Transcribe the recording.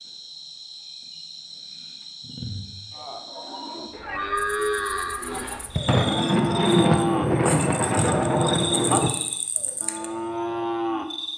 (no speech)